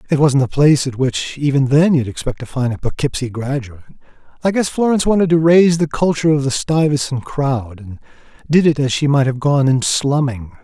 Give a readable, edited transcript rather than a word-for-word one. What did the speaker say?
It wasn't a place at which, even then, you'd expect to find a Poughkeepsie graduate. I guess Florence wanted to raise the culture of the Stuyvesant crowd, and did it as she might have gone in slumming,